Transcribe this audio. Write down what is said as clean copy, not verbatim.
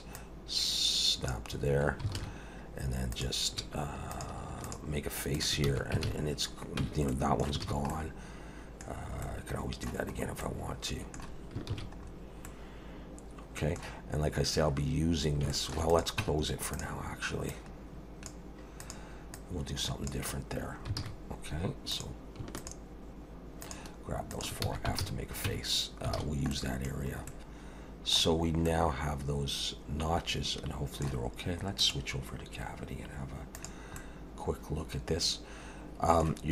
snap to there, and then just make a face here, and it's, you know, that one's gone. I can always do that again if I want to. Okay, and like I say, I'll be using this. Well, let's close it for now, actually. We'll do something different there. Okay, so grab those 4 F to make a face. We'll use that area. So we now have those notches, and hopefully they're okay. Let's switch over to Cavity and have a quick look at this.